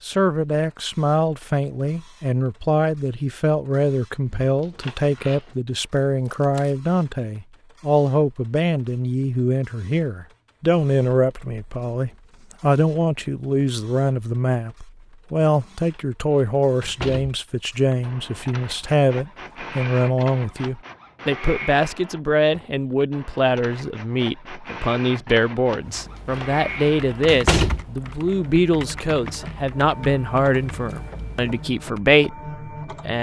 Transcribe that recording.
Servadac smiled faintly and replied that he felt rather compelled to take up the despairing cry of Dante. "All hope abandon, ye who enter here." "Don't interrupt me, Polly. I don't want you to lose the run of the map. Well, take your toy horse, James Fitzjames, if you must have it, and run along with you." They put baskets of bread and wooden platters of meat upon these bare boards. From that day to this, the Blue Beetle's coats have not been hard and firm. Wanted to keep for bait,